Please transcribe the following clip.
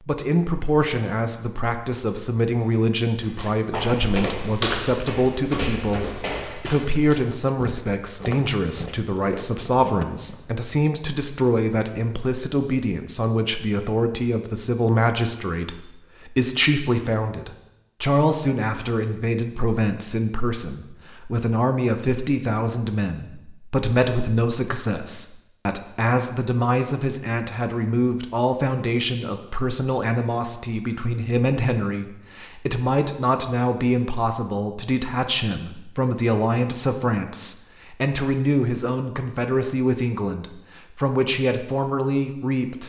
But in proportion as the practice of submitting religion to private judgment was acceptable to the people, it appeared in some respects dangerous to the rights of sovereigns, and seemed to destroy that implicit obedience on which the authority of the civil magistrate is chiefly founded. Charles soon after invaded Provence in person, with an army of 50,000 men, but met with no success. That, as the demise of his aunt had removed all foundation of personal animosity between him and Henry, it might not now be impossible to detach him from the alliance of France, and to renew his own confederacy with England, from which he had formerly reaped